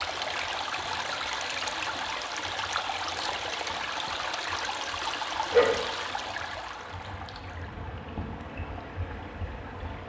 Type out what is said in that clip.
(no speech)